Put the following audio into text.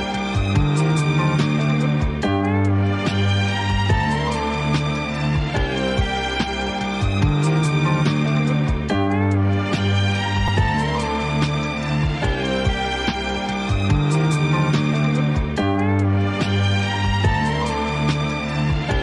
(no speech)